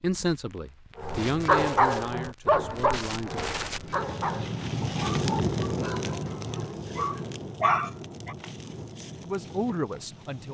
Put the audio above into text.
Insensibly, the young man drew nigher to the sworded lines of it. It was odorless until